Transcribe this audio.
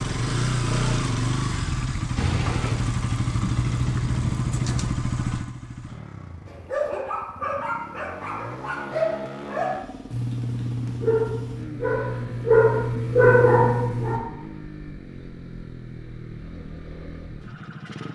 (no speech)